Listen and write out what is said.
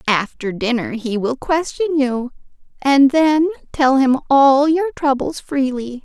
After dinner, he will question you, and then tell him all your troubles freely.